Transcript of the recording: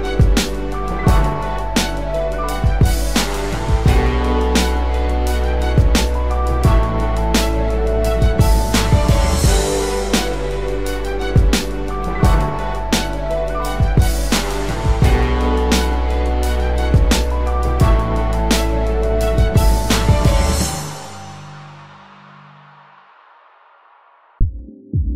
(no speech)